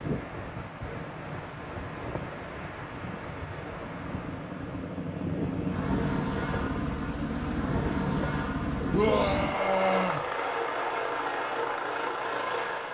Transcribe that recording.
(no speech)